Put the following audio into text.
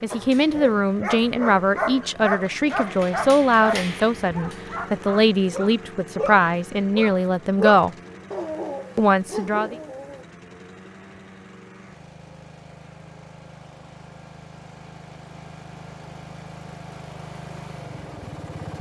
As he came into the room, Jane and Robert each uttered a shriek of joy so loud and so sudden that the ladies leaped with surprise and nearly let them go. Once to draw the...